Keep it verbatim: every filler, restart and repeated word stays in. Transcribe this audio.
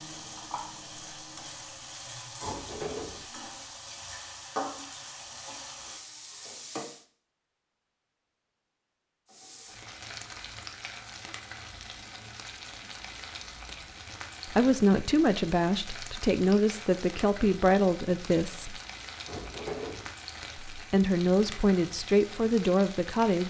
I was not too much abashed to take notice that the Kelpie bridled at this, and her nose pointed straight for the door of the cottage